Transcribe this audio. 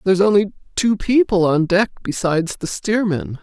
There's only 2 people on deck besides the steersman.